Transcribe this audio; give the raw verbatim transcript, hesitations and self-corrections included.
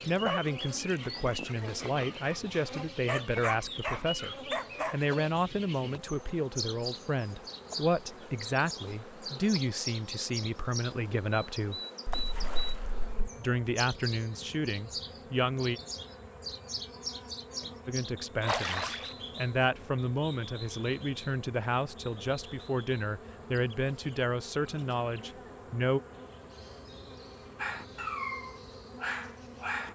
Never having considered the question in this light, I suggested that they had better ask the professor, and they ran off in a moment to appeal to their old friend. "What, exactly, do you seem to see me permanently given up to?" During the afternoon's shooting, young Lee elegant expansiveness, and that from the moment of his late return to the house till just before dinner there had been to Darrow certain knowledge, no